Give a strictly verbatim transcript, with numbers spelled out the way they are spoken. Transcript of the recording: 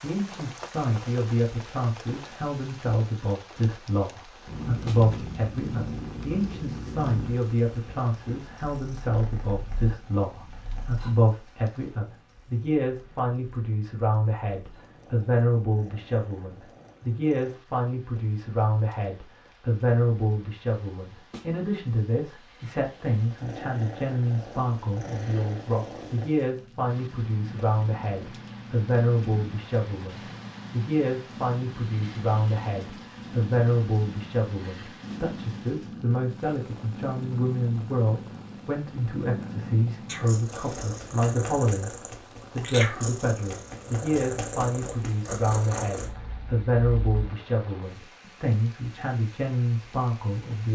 The ancient society of the upper classes held themselves above this law, above every other. The ancient society of the upper classes held themselves above this law, above every other. The years finally produce around a head a venerable dishevelment. The years finally produce around a head a venerable dishevelment. In addition to this, he said things which had the genuine sparkle of the old rock. The years finally produce around a head a venerable dishevelment. The years finally produce around a head a venerable dishevelment. Duchesses, the most delicate and charming women in the world, went into ecstasies over couplets like the following, addressed to the Federalists. The years finally produce around a head a venerable dishevelment. Things which had the genuine sparkle of the